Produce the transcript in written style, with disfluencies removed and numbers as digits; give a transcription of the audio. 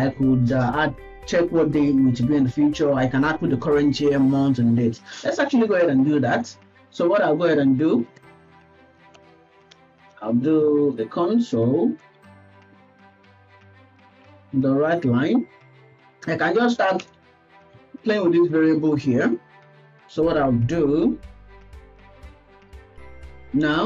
I could check what day it will be in the future. I cannot put the current year, month, and date. Let's actually go ahead and do that. So what I'll go ahead and do, I'll do the console, the right line. I can just start playing with this variable here. So what I'll do now,